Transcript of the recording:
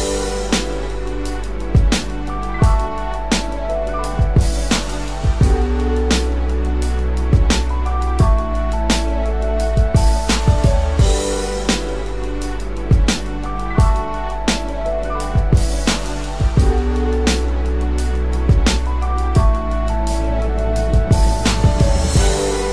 (no speech)